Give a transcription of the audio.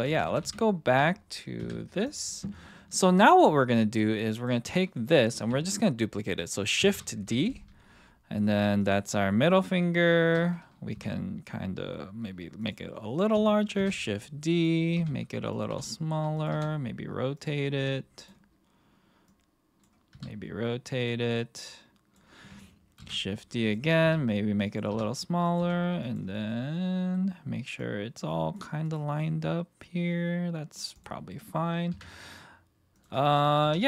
But yeah, let's go back to this. So now what we're gonna do is we're gonna take this and we're just gonna duplicate it. So Shift D, and then that's our middle finger. We can kind of maybe make it a little larger, Shift D, make it a little smaller, maybe rotate it. Maybe rotate it. Shift D again, maybe make it a little smaller, and then make sure it's all kind of lined up here. That's probably fine. Yeah.